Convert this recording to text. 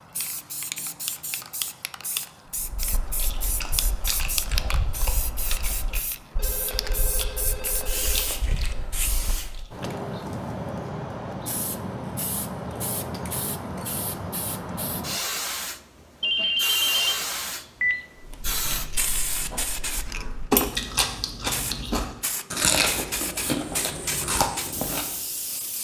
(no speech)